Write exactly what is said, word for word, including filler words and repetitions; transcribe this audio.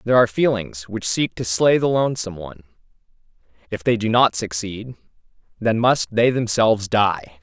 There are feelings which seek to slay the lonesome one. If they do not succeed, then must they themselves die.